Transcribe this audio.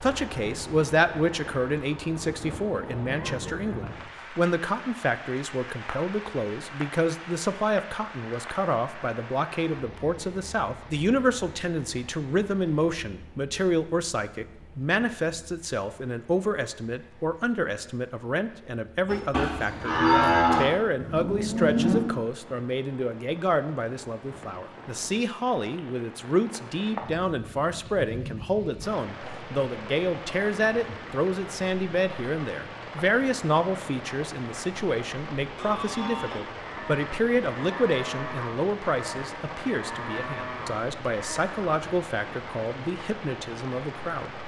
Such a case was that which occurred in 1864 in Manchester, England, when the cotton factories were compelled to close because the supply of cotton was cut off by the blockade of the ports of the South. The universal tendency to rhythm in motion, material or psychic, manifests itself in an overestimate or underestimate of rent and of every other factor around. Bare and ugly stretches of coast are made into a gay garden by this lovely flower. The sea holly, with its roots deep down and far spreading, can hold its own, though the gale tears at it, throws its sandy bed here and there. Various novel features in the situation make prophecy difficult, but a period of liquidation and lower prices appears to be at hand, caused by a psychological factor called the hypnotism of the crowd.